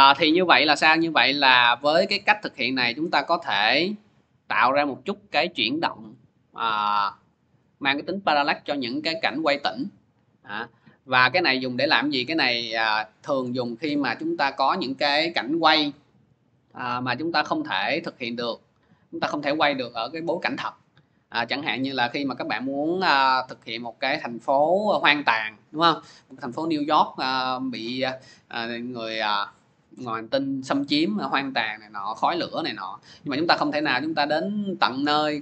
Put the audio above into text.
Thì như vậy là sao? Như vậy là với cái cách thực hiện này chúng ta có thể tạo ra một chút cái chuyển động mang cái tính parallax cho những cái cảnh quay tĩnh. Và cái này dùng để làm gì? Cái này thường dùng khi mà chúng ta có những cái cảnh quay mà chúng ta không thể thực hiện được, chúng ta không thể quay được ở cái bối cảnh thật. Chẳng hạn như là khi mà các bạn muốn thực hiện một cái thành phố hoang tàn, đúng không? Một thành phố New York bị người ngoài hành tinh xâm chiếm, hoang tàn này nọ, khói lửa này nọ, nhưng mà chúng ta không thể nào chúng ta đến tận nơi